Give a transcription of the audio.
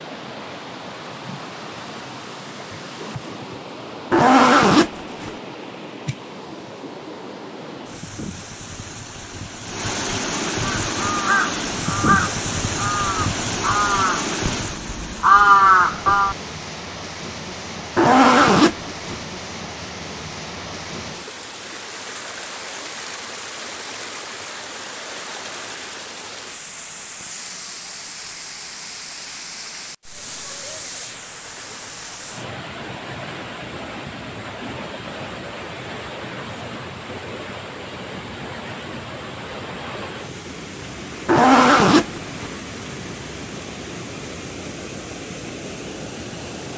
(no speech)